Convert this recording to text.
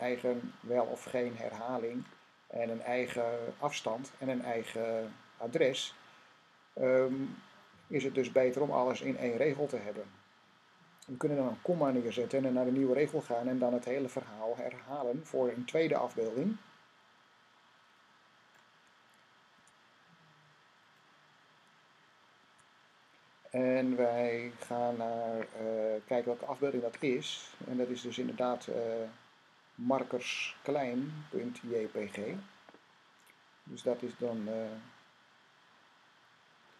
eigen wel of geen herhaling en een eigen afstand en een eigen adres, is het dus beter om alles in één regel te hebben. We kunnen dan een komma neerzetten en naar de nieuwe regel gaan en dan het hele verhaal herhalen voor een tweede afbeelding. En wij gaan naar kijken welke afbeelding dat is. En dat is dus inderdaad markersklein.jpg. Dus dat is dan